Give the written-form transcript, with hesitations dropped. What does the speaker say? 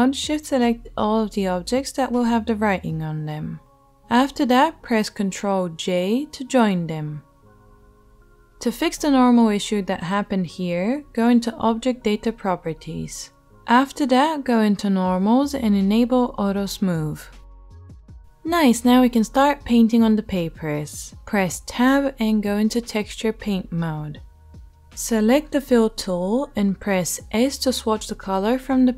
Now shift select all of the objects that will have the writing on them. After that, press Ctrl J to join them. To fix the normal issue that happened here, go into Object Data Properties. After that, go into Normals and enable Auto Smooth. Nice, now we can start painting on the papers. Press Tab and go into Texture Paint mode. Select the Fill tool and press S to swatch the color from the